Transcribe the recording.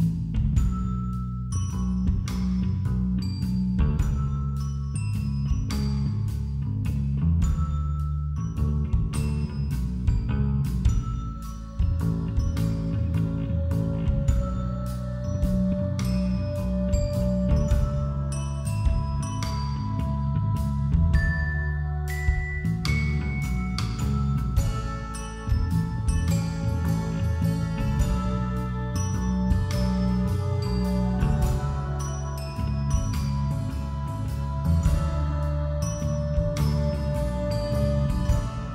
(no speech)